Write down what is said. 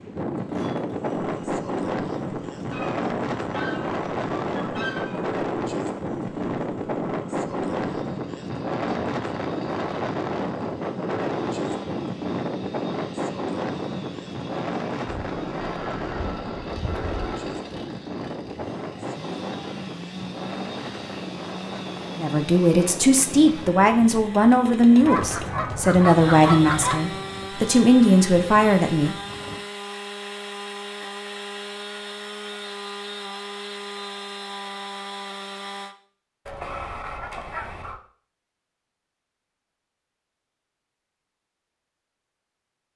Never do it, it's too steep. The wagons will run over the mules, said another wagon master, the 2 Indians who had fired at me.